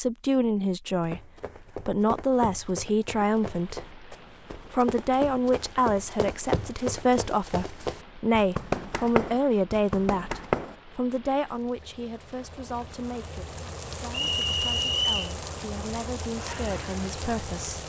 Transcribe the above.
subdued in his joy, but not the less was he triumphant. From the day on which Alice had accepted his first offer, nay, from an earlier day than that, from the day on which he had first resolved to make it, down to the present hour, he had never been stirred from his purpose.